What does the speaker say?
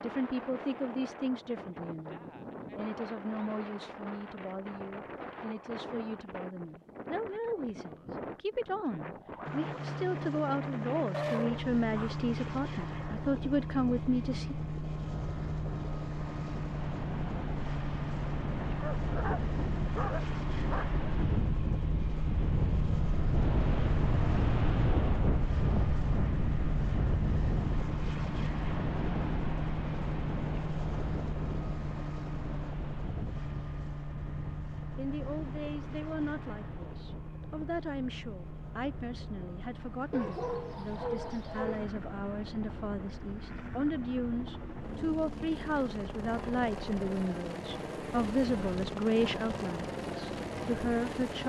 Different people think of these things differently, you know. And it is of no more use for me to bother you than it is for you to bother me. No, no, he says. Keep it on. We have still to go out of doors to reach Her Majesty's apartment. I thought you would come with me to see... In the old days, they were not like this. Of that I am sure. I personally had forgotten them, those distant allies of ours in the farthest east. On the dunes, 2 or 3 houses without lights in the windows, are visible as greyish outlines. To her, her child